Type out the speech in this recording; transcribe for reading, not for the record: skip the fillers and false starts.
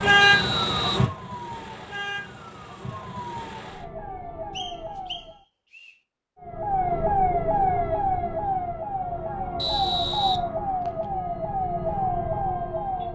(no speech)